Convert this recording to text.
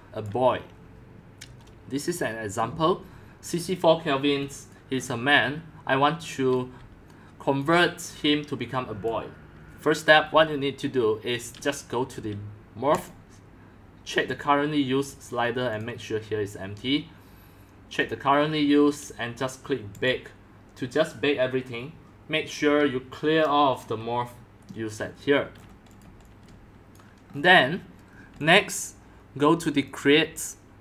a boy. This is an example. 64 kelvins is a man. I want to convert him to become a boy. First step, what you need to do is just go to the morph, check the currently used slider and make sure here is empty. Check the currently used and just click bake to just bake everything. Make sure you clear off the morph you set here. Then next, go to the create